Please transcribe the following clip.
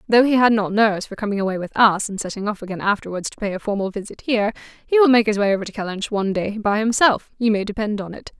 Though he had not nerves for coming away with us and setting off again afterwards to pay a formal visit here, he will make his way over to Kellynch one day by himself, you may depend on it.